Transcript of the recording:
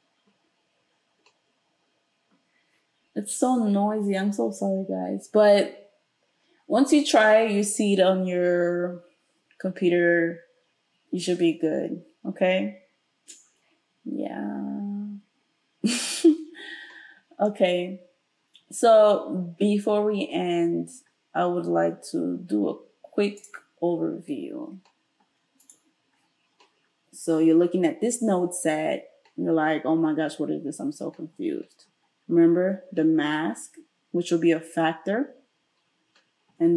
It's so noisy. I'm so sorry, guys. But once you try, you see it on your computer, you should be good. Okay? Yeah. Okay. So before we end, I would like to do a quick overview. So you're looking at this node set. You're like, oh my gosh, what is this? I'm so confused. Remember the mask, which will be a factor.